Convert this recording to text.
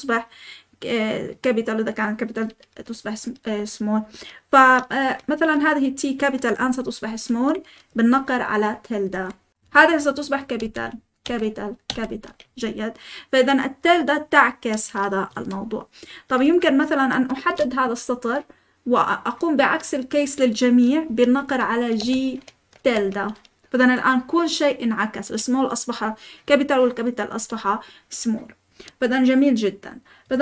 تصبح كابيتال إذا كانت كابيتال تصبح سمول. فمثلا هذه تي كابيتال الآن ستصبح سمول بالنقر على تلدا، هذه ستصبح كابيتال كابيتال كابيتال. جيد. فإذا التلدا تعكس هذا الموضوع. طب يمكن مثلا أن أحدد هذا السطر وأقوم بعكس الكيس للجميع بالنقر على جي تلدا. فإذا الآن كل شيء انعكس، السمول أصبح كابيتال والكابيتال أصبح سمول. فإذا جميل جدا.